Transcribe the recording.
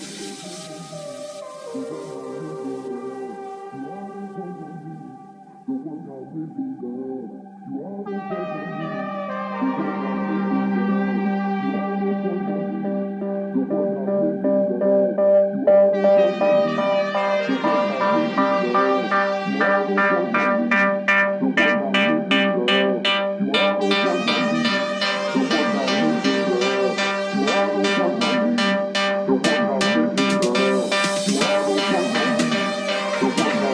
(no speech)